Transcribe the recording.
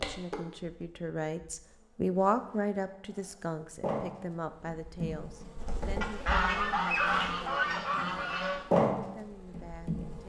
contributor writes, "We walk right up to the skunks and pick them up by the tails. Then we put them in the bag and